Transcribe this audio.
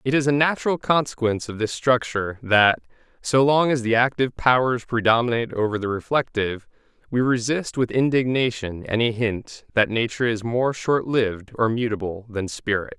It is a natural consequence of this structure that, so long as the active powers predominate over the reflective, we resist with indignation any hint that nature is more short-lived or mutable than spirit.